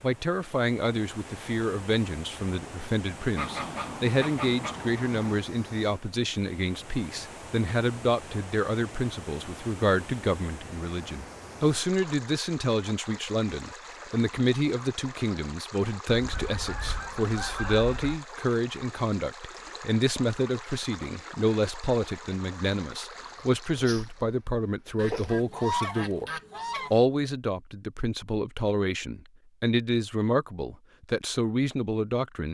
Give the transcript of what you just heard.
By terrifying others with the fear of vengeance from the offended prince, they had engaged greater numbers into the opposition against peace than had adopted their other principles with regard to government and religion. No sooner did this intelligence reach London than the Committee of the Two Kingdoms voted thanks to Essex for his fidelity, courage, and conduct, and this method of proceeding, no less politic than magnanimous, was preserved by the Parliament throughout the whole course of the war, always adopted the principle of toleration, and it is remarkable that so reasonable a doctrine